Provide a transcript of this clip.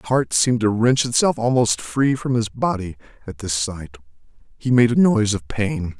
Hart seemed to wrench itself almost free from his body at this sight. He made a noise of pain.